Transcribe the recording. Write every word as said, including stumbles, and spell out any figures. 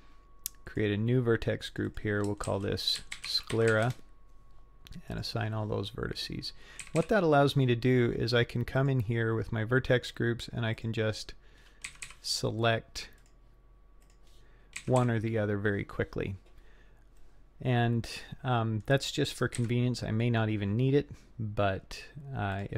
create a new vertex group here. We'll call this sclera and assign all those vertices. What that allows me to do is I can come in here with my vertex groups and I can just select one or the other very quickly. And um, that's just for convenience. I may not even need it, but uh, if